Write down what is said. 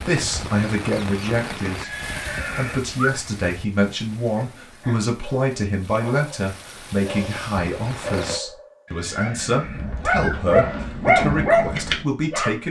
this I have again rejected. And but yesterday he mentioned one who has applied to him by letter, making high offers. To his answer, tell her that her request will be taken